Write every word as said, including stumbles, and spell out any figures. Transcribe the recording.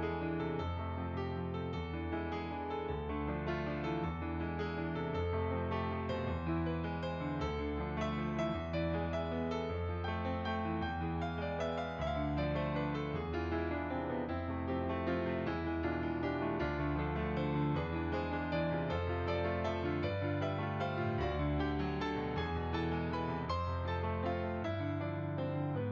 (no speech)